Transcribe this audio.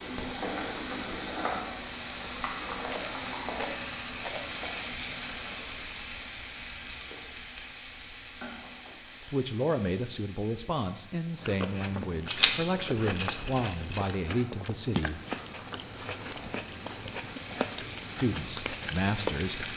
To which Laura made a suitable response in same language. Her lecture room was thronged by the elite of the city. Students, masters,